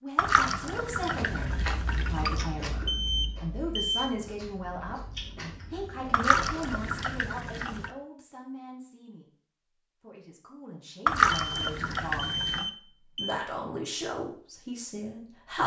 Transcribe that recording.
Well, that looks everything, replied the Fairy. And though the sun is getting well up, I think I can walk to your master without letting the old Sunman see me, for it is cool and shady along the road to the farm. "That only shows," he said, "how